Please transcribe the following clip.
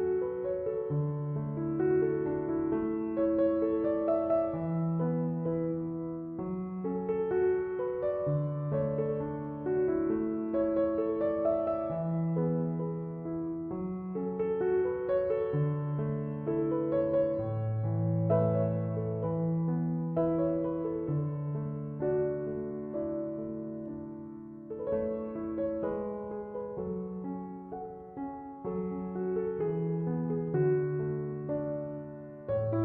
(no speech)